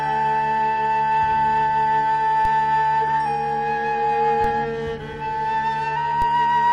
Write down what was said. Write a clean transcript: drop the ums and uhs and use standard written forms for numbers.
(no speech)